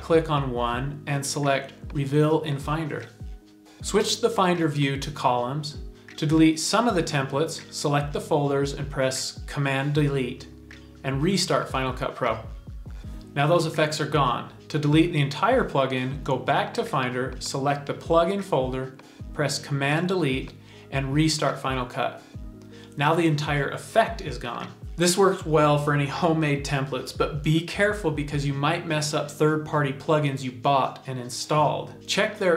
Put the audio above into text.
click on one and select Reveal in Finder. Switch the Finder view to columns. To delete some of the templates, select the folders and press Command-Delete and restart Final Cut Pro. Now those effects are gone. To delete the entire plugin, go back to Finder, select the plugin folder, press Command-Delete and restart Final Cut. Now the entire effect is gone. This works well for any homemade templates, but be careful because you might mess up third-party plugins you bought and installed. Check their